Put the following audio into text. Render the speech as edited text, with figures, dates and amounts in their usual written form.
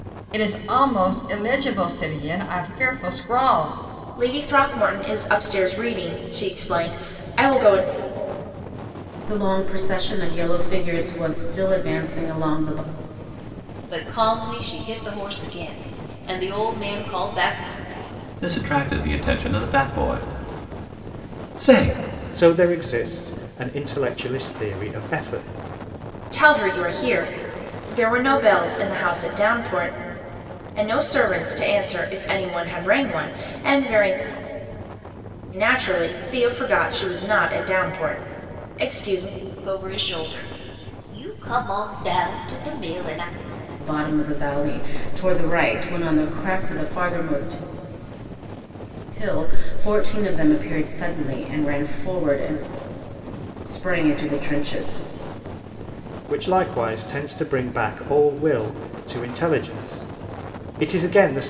It is almost illegible, Sidian. A fearful scrawl. Lady Throckmorton is upstairs reading, she explained. I will go and... The long procession of yellow figures was still advancing along the... But calmly she hit the horse again, and the old man called back. This attracted the attention of the fat boy. Say, so there exists an intellectualist theory of effort. Tell her you are here. There were no bells in the house at Downport, and no servants to answer if anyone had rang one, and very naturally, Theo forgot she was not at Downport. Excuse me. Over his shoulder. You come on down to the mill and I... Bottom of the valley, toward the right, when on the crest of the farthermost hill, 14 of them appeared suddenly and ran forward and sprang into the trenches. Which likewise tends to bring back all will to intelligence. It is again the